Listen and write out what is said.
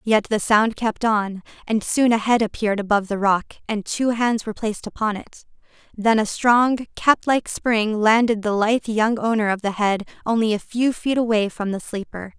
Yet the sound kept on, and soon a head appeared above the rock, and 2 hands were placed upon it. Then a strong, cat-like spring landed the lithe young owner of the head only a few feet away from the sleeper.